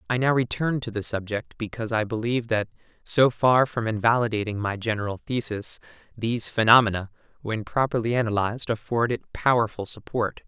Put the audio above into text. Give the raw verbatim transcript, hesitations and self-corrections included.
I now return to the subject because I believe that, so far from invalidating my general thesis, these phenomena, when properly analyzed, afford it powerful support.